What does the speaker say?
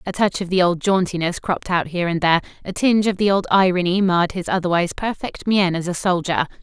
A touch of the old jauntiness cropped out here and there, a tinge of the old irony marred his otherwise perfect mien as a soldier.